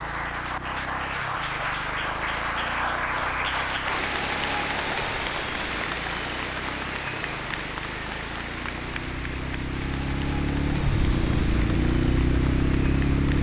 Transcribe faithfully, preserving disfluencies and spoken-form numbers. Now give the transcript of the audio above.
(no speech)